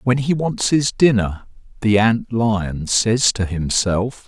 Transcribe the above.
When he wants his dinner, the ant-lion says to himself,